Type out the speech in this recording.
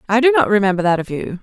I do not remember that of you.